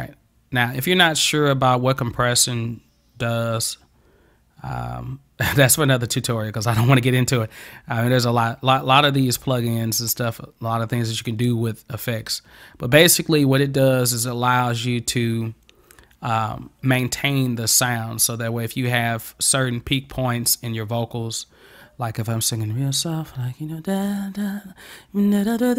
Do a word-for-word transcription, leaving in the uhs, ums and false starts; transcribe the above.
Right. Now, if you're not sure about what compression does, um, that's for another tutorial because I don't want to get into it. I mean, there's a lot, lot, lot of these plugins and stuff, a lot of things that you can do with effects. But basically what it does is it allows you to um, maintain the sound. So that way, if you have certain peak points in your vocals, like if I'm singing real soft, like, you know, da, da, da, da, da,